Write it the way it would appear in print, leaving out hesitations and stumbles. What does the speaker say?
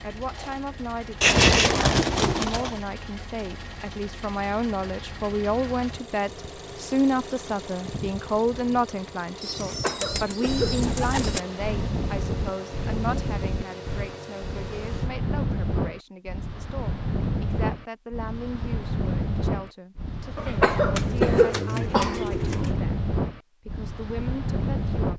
At what time of night it was more than I can say, at least from my own knowledge, for we all went to bed soon after supper, being cold and not inclined to talk. But we, being blinder than they, I suppose, and not having had a great snow for years, made no preparation against the storm, except that the lambing ewes were in shelter. To think what dear had I been right to them, because the women took that view of